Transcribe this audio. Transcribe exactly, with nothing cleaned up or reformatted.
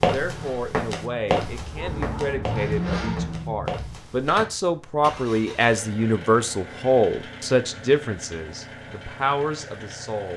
Therefore, in a way, it can be predicated of each part, but not so properly as the universal whole. Such differences, the powers of the soul,